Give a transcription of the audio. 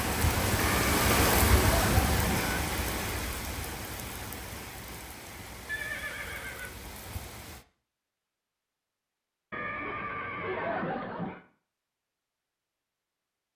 (no speech)